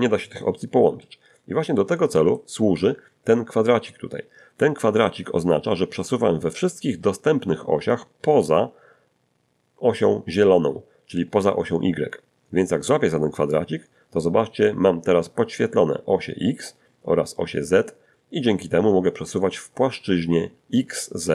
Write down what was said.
Nie da się tych opcji połączyć. I właśnie do tego celu służy ten kwadracik tutaj. Ten kwadracik oznacza, że przesuwam we wszystkich dostępnych osiach poza osią zieloną, czyli poza osią Y. Więc jak złapię za ten kwadracik, to zobaczcie, mam teraz podświetlone osie X oraz osie Z i dzięki temu mogę przesuwać w płaszczyźnie XZ